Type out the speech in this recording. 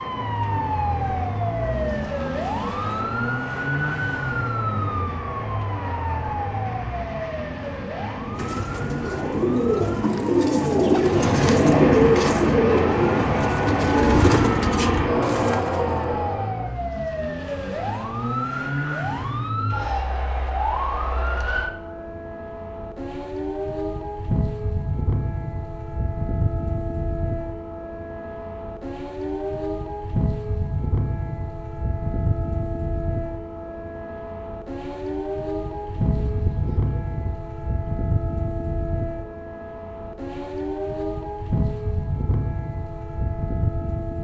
(no speech)